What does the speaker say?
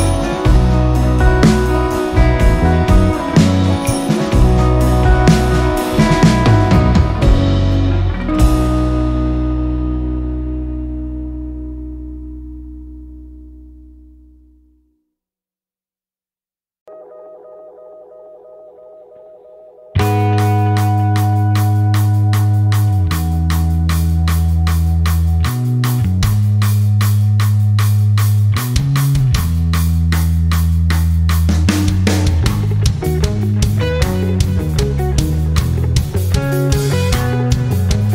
(no speech)